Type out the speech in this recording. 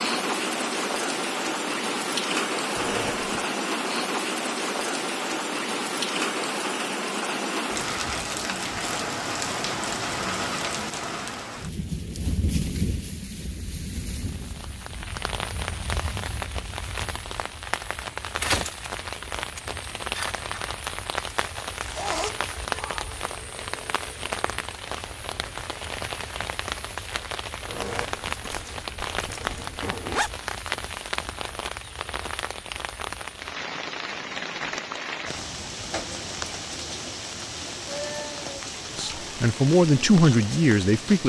And for more than 200 years, they frequently